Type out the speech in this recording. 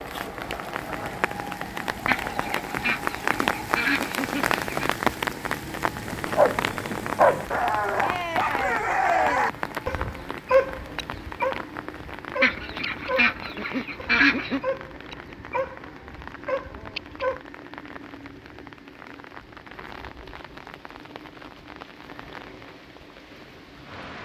(no speech)